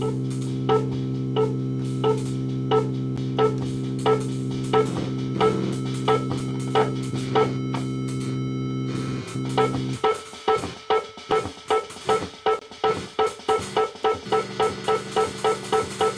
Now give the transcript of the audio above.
(no speech)